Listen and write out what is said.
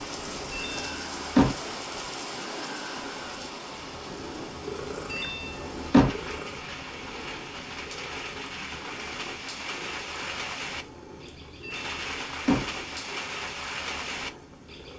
(no speech)